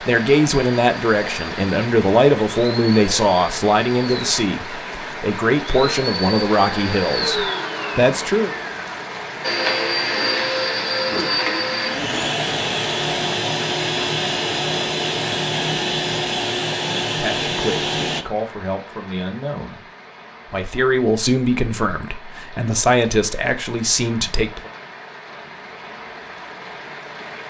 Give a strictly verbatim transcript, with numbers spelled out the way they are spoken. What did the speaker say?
Their gaze went in that direction, and under the light of a full moon they saw, sliding into the sea, a great portion of one of the rocky hills. That's true. Patch quit to call for help from the unknown. My theory will soon be confirmed, and the scientist actually seemed to take place.